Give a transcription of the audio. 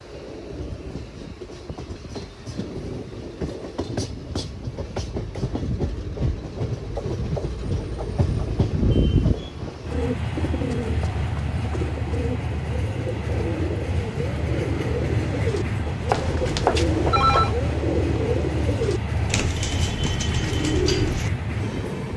(no speech)